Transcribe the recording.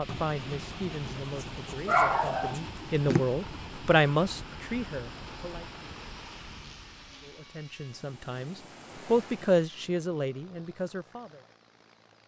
find Miss Stevens the most agreeable company in the world, but I must treat her politely, attention sometimes, both because she is a lady and because her father